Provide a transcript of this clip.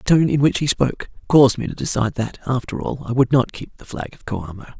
tone in which he spoke caused me to decide that, after all, I would not keep the flag of Coamo.